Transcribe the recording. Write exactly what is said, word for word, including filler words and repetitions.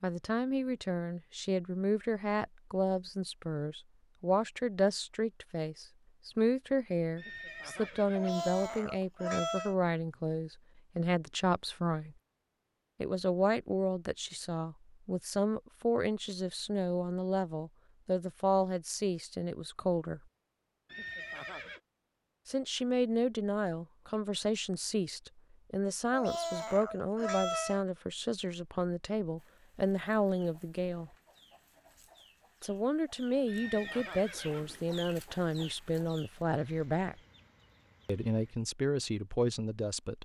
By the time he returned, she had removed her hat, gloves, and spurs, washed her dust-streaked face, smoothed her hair, slipped on an enveloping apron over her riding clothes, and had the chops frying. It was a white world that she saw, with some four inches of snow on the level, though the fall had ceased and it was colder. Since she made no denial, conversation ceased, and the silence was broken only by the sound of her scissors upon the table and the howling of the gale. It's a wonder to me you don't get bed sores the amount of time you spend on the flat of your back. In a conspiracy to poison the despot,